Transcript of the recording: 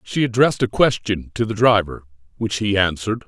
She addressed a question to the driver, which he answered.